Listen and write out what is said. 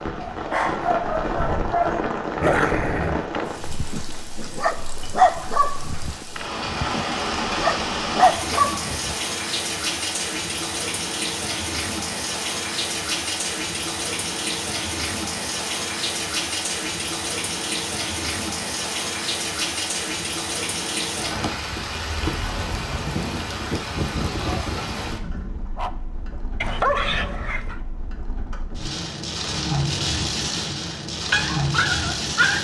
(no speech)